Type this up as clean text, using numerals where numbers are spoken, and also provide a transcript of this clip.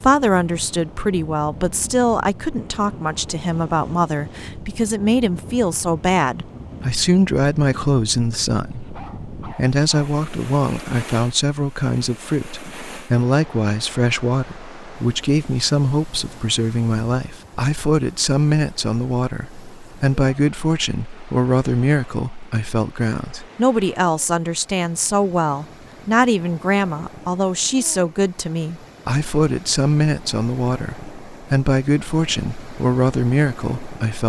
Father understood pretty well, but still I couldn't talk much to him about Mother because it made him feel so bad. I soon dried my clothes in the sun, and as I walked along I found several kinds of fruit, and likewise fresh water, which gave me some hopes of preserving my life. I floated some minutes on the water, and by good fortune, or rather miracle, I felt ground. Nobody else understands so well, not even Grandma, although she's so good to me. I floated some minutes on the water, and by good fortune, or rather miracle, I felt